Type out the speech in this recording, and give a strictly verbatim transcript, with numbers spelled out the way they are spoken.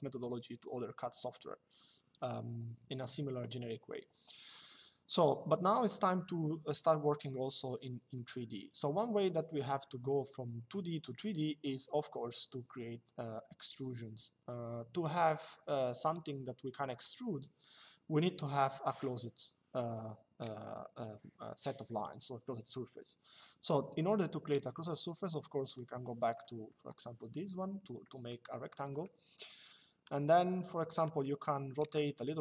methodology to other C A D software um, in a similar generic way. So, but now it's time to uh, start working also in, in three D. So one way that we have to go from two D to three D is, of course, to create uh, extrusions. Uh, to have uh, something that we can extrude, we need to have a closed uh, uh, uh, uh, set of lines, so a closed surface. So in order to create a closed surface, of course, we can go back to, for example, this one to, to make a rectangle. And then, for example, you can rotate a little